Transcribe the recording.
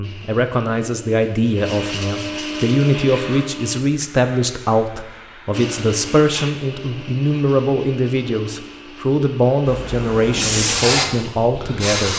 It recognizes the idea of the unity of which is re-established out of its dispersion into innumerable individuals through the bond of generation which holds them all together.